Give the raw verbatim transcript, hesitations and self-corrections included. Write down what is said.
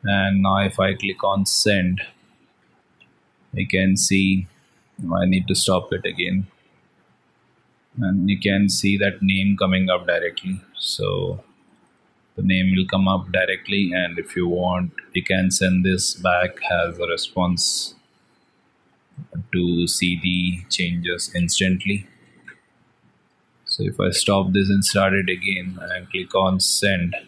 And now if I click on send, you can see I need to stop it again, and you can see that name coming up directly. So the name will come up directly, and if you want, you can send this back as a response to see the changes instantly. So if I stop this and start it again and click on send,